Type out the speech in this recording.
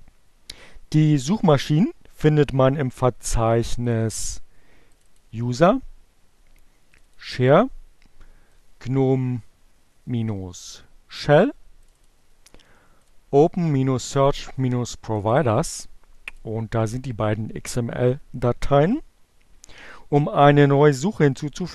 Die Suchmaschinen findet man im Verzeichnis User, Share, GNOME-Shell, Open-Search-Providers und da sind die beiden XML-Dateien. Um eine neue Suche hinzuzufügen,